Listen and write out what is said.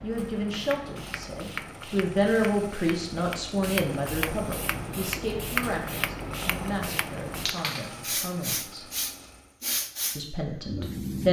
You have given shelter, she said, to a venerable priest not sworn in by the Republic, who escaped miraculously from the massacre of the convent Carmelites. He was penitent.